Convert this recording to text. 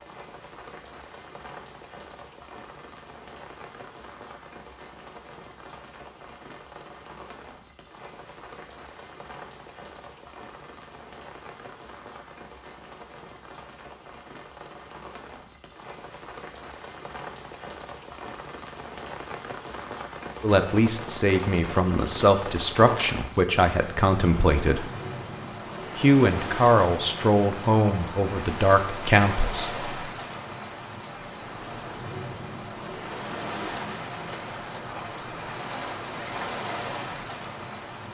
will at least save me from the self-destruction which I had contemplated. Hugh and Carl strolled home over the dark campus.